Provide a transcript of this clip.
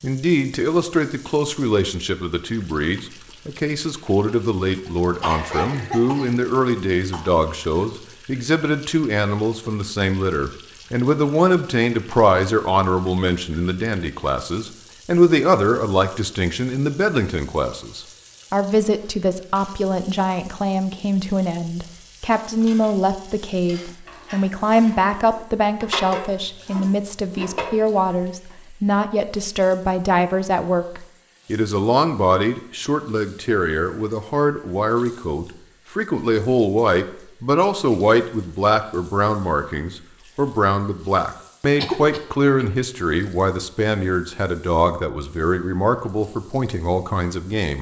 Indeed, to illustrate the close relationship of the two breeds, a case is quoted of the late Lord Antrim, who, in the early days of dog shows, exhibited two animals from the same litter, and with the one obtained a prize or honorable mention in the dandy classes, and with the other a like distinction in the Bedlington classes. Our visit to this opulent giant clam came to an end. Captain Nemo left the cave, and we climbed back up the bank of shellfish in the midst of these clear waters, not yet disturbed by divers at work. It is a long-bodied, short-legged terrier with a hard, wiry coat, frequently whole white, but also white with black or brown markings, or brown with black. Made quite clear in history why the Spaniards had a dog that was very remarkable for pointing all kinds of game.